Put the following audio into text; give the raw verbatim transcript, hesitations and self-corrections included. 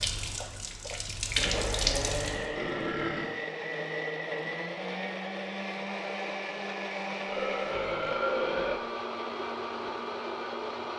(no speech)